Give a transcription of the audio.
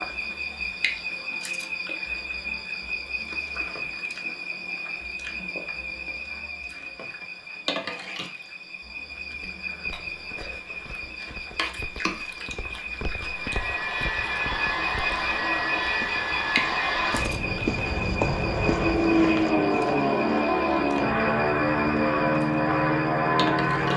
(no speech)